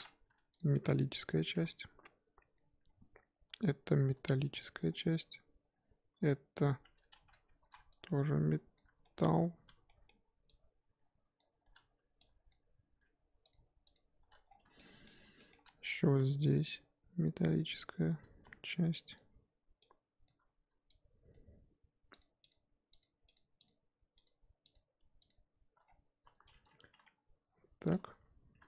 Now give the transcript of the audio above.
металлическая часть. Это металлическая часть. Это тоже металл. Еще вот здесь металлическая часть. Так.